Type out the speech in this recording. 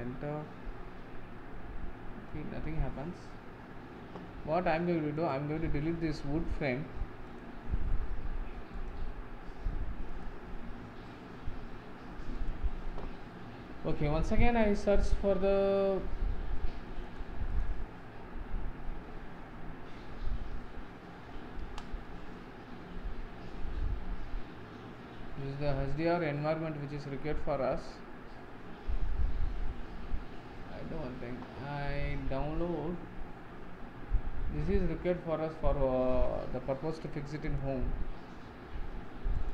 enter. Nothing happens. What I am going to do, I am going to delete this wood frame. Okay, once again I search for the this is the HDR environment which is required for us. I download. This is required for us for the purpose to fix it in home.